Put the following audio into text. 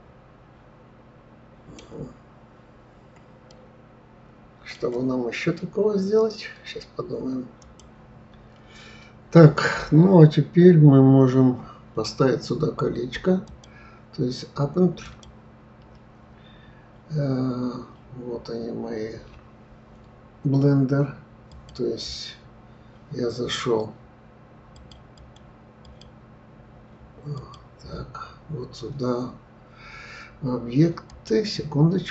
Чтобы нам еще такого сделать, сейчас подумаем. Так, ну а теперь мы можем поставить сюда колечко, то есть append. Вот они мои Blender, то есть я зашел так вот сюда в объекты, секундочку.